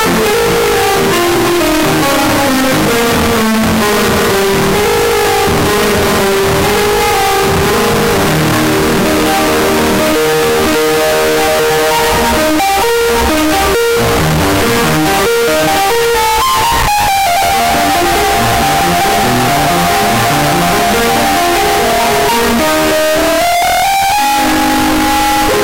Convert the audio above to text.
(no speech)